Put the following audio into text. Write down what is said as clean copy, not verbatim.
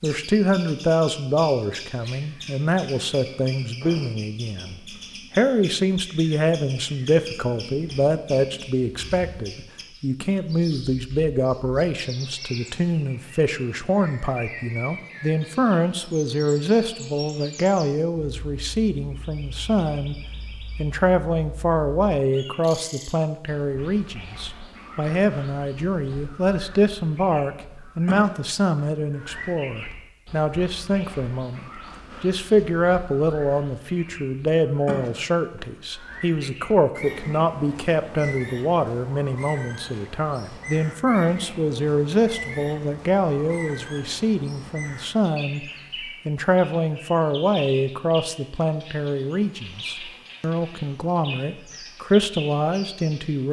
There's $200,000 coming, and that will set things booming again. Harry seems to be having some difficulty, but that's to be expected. You can't move these big operations to the tune of Fisher's hornpipe, you know. The inference was irresistible that Gallia was receding from the sun and traveling far away across the planetary regions. By heaven, I adjure you, let us disembark and mount the summit and explore. Now just think for a moment. Just figure up a little on the future dead moral certainties. He was a cork that could not be kept under the water many moments at a time. The inference was irresistible that Gallia was receding from the sun and traveling far away across the planetary regions. Mineral conglomerate crystallized into